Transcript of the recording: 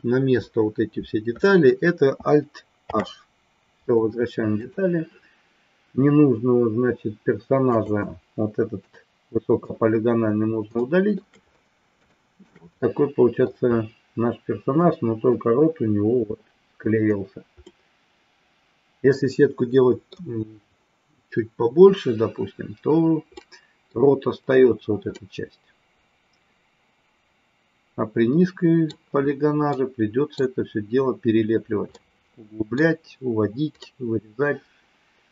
на место вот эти все детали, это Alt-H. Все, возвращаем детали. Ненужного, значит, персонажа, вот этот высокополигональный, нужно удалить. Такой получается наш персонаж, но только рот у него вот склеился. Если сетку делать чуть побольше, допустим, то рот остается вот эта часть. А при низкой полигонаже придется это все дело перелепливать, углублять, уводить, вырезать.